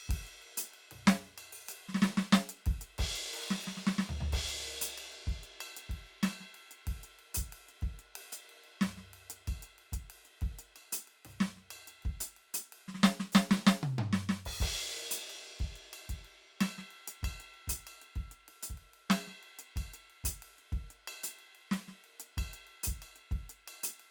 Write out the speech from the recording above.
(no speech)